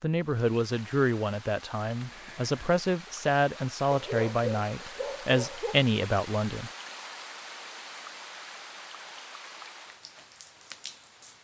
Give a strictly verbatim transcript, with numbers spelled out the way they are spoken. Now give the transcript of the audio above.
The neighborhood was a dreary one at that time, as oppressive, sad, and solitary by night as any about London.